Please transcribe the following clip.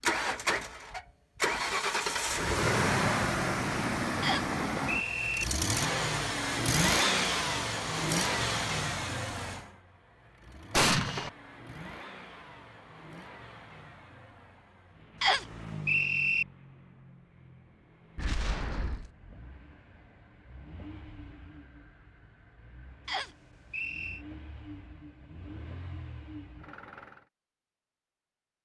(no speech)